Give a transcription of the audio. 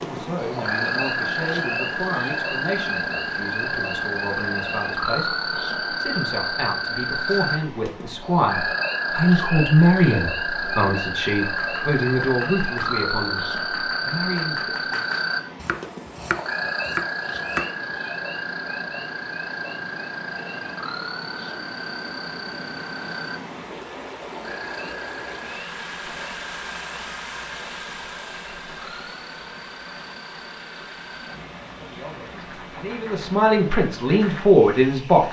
So, after Shade would require an explanation for refusal to restore Robin in his father's place, set himself out to be beforehand with the squire. "I am called Marian," answered she, closing the door ruthlessly upon them. Marian and even the smiling prince leaned forward in his box